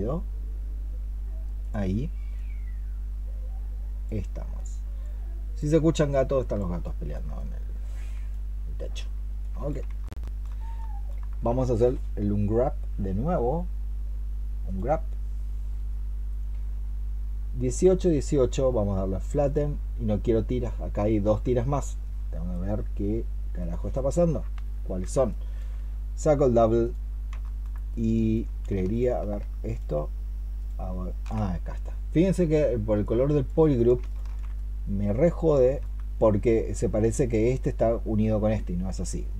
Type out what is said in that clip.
Ahí estamos. Si se escuchan gatos, están los gatos peleando en el techo. Ok. Vamos a hacer el unwrap de nuevo. Unwrap. 18, 18. Vamos a darle a flatten. Y no quiero tiras. Acá hay 2 tiras más. Tengo que ver qué carajo está pasando. ¿Cuáles son? Saco el double. Y creería, a ver, esto. Acá está. Fíjense que por el color del polygroup me re jode, porque se parece que este está unido con este y no es así.